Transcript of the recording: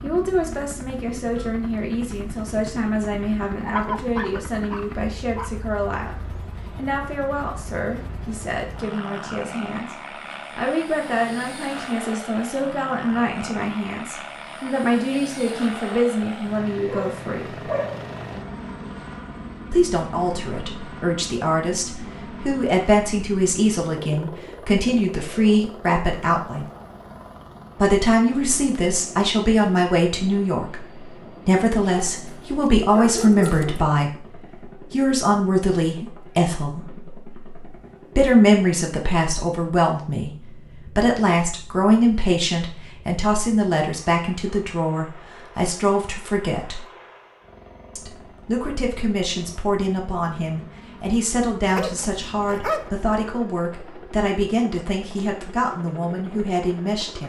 He will do his best to make your sojourn here easy until such time as I may have an opportunity of sending you by ship to Carlisle. And now farewell, sir, he said, giving Lucia's hand. I regret that an unkind chance has thrown so gallant a knight into my hands, and that my duty to the king forbids me from letting you go free. Please don't alter it, urged the artist, who, advancing to his easel again, continued the free, rapid outline. By the time you receive this, I shall be on my way to New York. Nevertheless, you will be always remembered by yours unworthily, Ethel. Bitter memories of the past overwhelmed me, but at last, growing impatient and tossing the letters back into the drawer, I strove to forget. Lucrative commissions poured in upon him, and he settled down to such hard, methodical work that I began to think he had forgotten the woman who had enmeshed him.